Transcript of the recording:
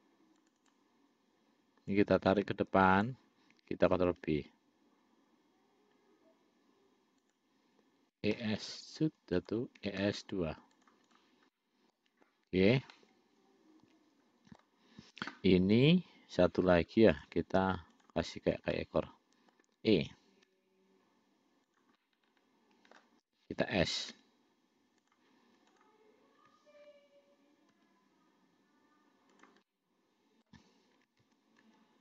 Ini kita tarik ke depan, kita Ctrl B. ES2. Oke. Ini satu lagi ya, kita kasih kayak ekor E. Kita S.